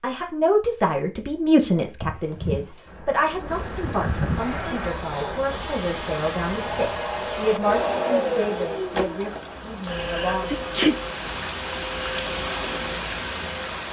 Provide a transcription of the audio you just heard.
I have no desire to be mutinous, Captain Kidd, but I have not embarked upon this enterprise for a pleasure sail down the Styx. We had marched since daybreak. We had reached evening in a long...